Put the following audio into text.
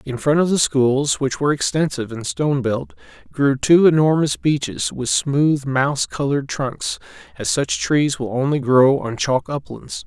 In front of the schools, which were extensive and stone-built, grew 2 enormous beeches with smooth mouse-colored trunks, as such trees will only grow on chalk uplands.